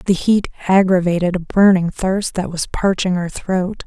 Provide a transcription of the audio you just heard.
The heat aggravated a burning thirst that was parching her throat.